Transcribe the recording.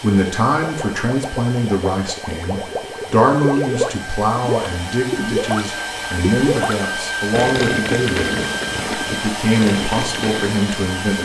When the time for transplanting the rice came, Darmoon used to plow and dig the ditches and mend the gaps along with the day labor. It became impossible for him to invent